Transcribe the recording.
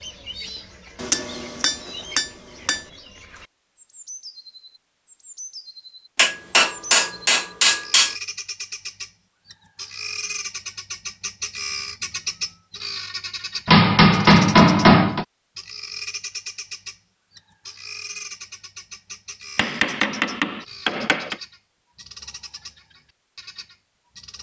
(no speech)